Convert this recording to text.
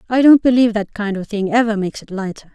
I don't believe that kind of thing ever makes it lighter.